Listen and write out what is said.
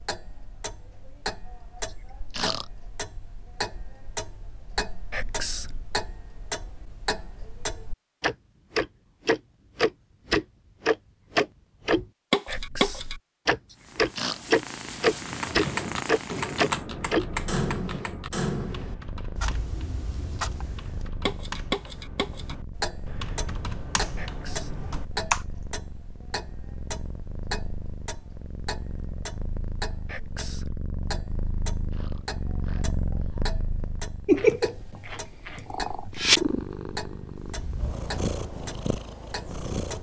X.